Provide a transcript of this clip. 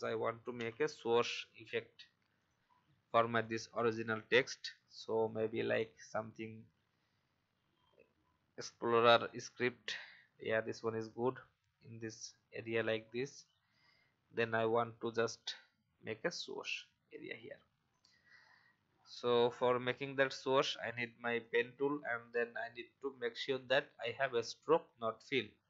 I want to make a source effect for this original text. So maybe like something Explorer script. Yeah, this one is good in this area like this. Then I want to just make a source area here. So for making that source, I need my pen tool, and then I need to make sure that I have a stroke, not fill.